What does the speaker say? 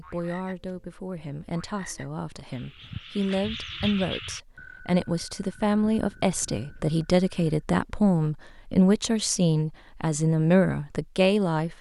Boiardo before him, and Tasso after him, he lived and wrote, and it was to the family of Este that he dedicated that poem in which are seen, as in a mirror, the gay life